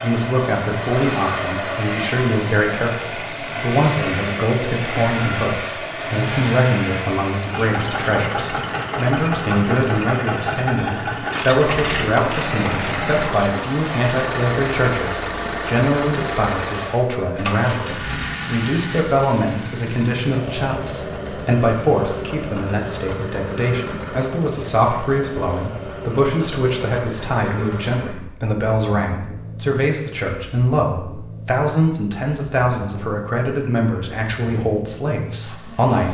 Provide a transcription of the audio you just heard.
You must look after 40 oxen and be sure you are very careful. For one thing has gold-tipped horns and hooves, and can be reckoned with among his greatest treasures. Members in good and regular standing fellowship throughout this North, except by a few anti-slavery churches, generally despised as ultra and radical, reduce their fellow men to the condition of chattels, and by force keep them in that state of degradation. As there was a soft breeze blowing, the bushes to which the head was tied moved gently, and the bells rang. Surveys the church, and lo, thousands and tens of thousands of her accredited members actually hold slaves. All night,